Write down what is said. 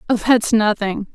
Oh, that's nothing.